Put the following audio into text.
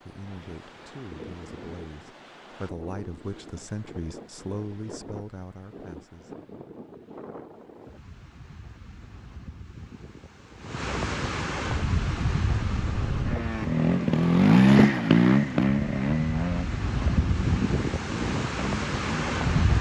The inner gate, too, was ablaze, by the light of which the sentries slowly spelled out our passes.